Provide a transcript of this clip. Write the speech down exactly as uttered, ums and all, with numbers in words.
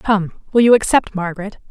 Come, will you accept Margaret?